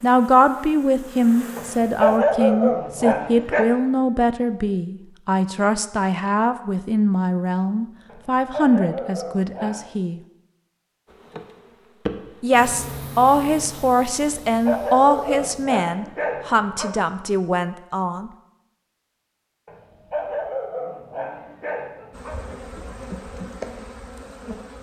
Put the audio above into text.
Now God be with him, said our King, sith it will no better be. I trust I have within my realm 500 as good as he. Yes, all his horses and all his men, Humpty Dumpty went on.